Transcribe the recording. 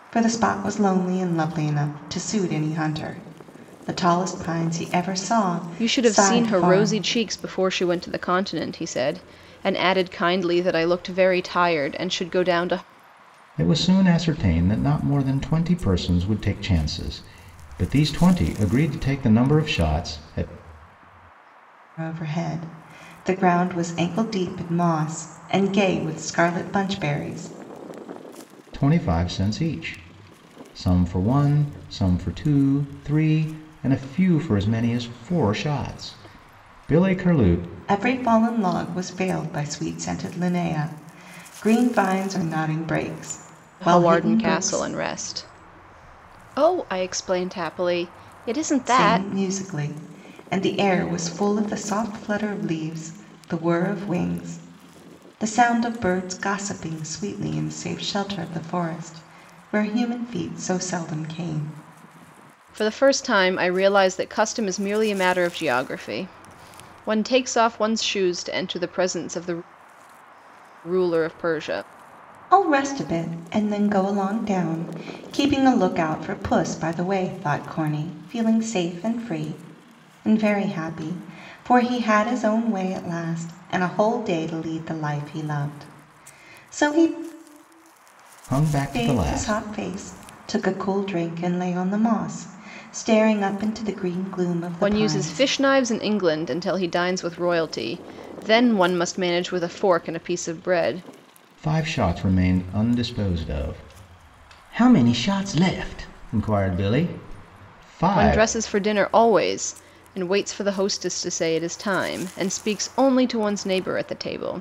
for the spot was lonely and lovely enough to suit any hunter. The tallest pines he ever saw. "You should have seen her rosy cheeks before she went to the continent," he said, and added kindly that I looked very tired and should go down to... It was soon ascertained that not more than 20 persons would take chances, but these 20 agreed to take the number of shots at... Overhead, the ground was ankle-deep in moss and gay with scarlet bunchberries. 25 cents each. Some for 1, some for 2, 3, and a few for as many as 4 shots. Billy Curlew. Every fallen log was veiled by sweet-scented Linnea, green vines or nodding brakes. Hawarden Castle and rest. "Oh," I explained happily, "it isn't that." Sang musically, and the air was full of the soft flutter of leaves, the whir of wings, the sound of birds gossiping sweetly in the safe shelter of the forest, where human feet so seldom came. For the first time, I realized that custom is merely a matter of geography. One takes off one's shoes to enter the presence of the ruler of Persia. "I'll rest a bit, and then go along down, keeping a lookout for puss by the way," thought Corny, feeling safe and free, and very happy, for he had his own way at last, and a whole day to lead the life he loved. So he hung back to the last, his hot face, took a cool drink, and lay on the moss, staring up into the green gloom of the pines. One uses fish knives in England until he dines with royalty. Then one must manage with a fork and a piece of bread. 5 shots remained undisposed of. "How many shots left?" inquired Billy. 5. One dresses for dinner always, and waits for the hostess to say it is time, and speaks only to one's neighbor at the table.